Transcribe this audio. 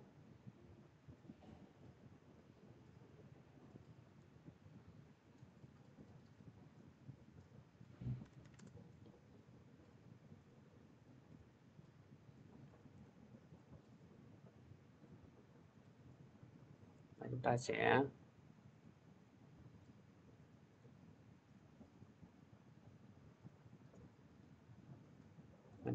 Chúng ta sẽ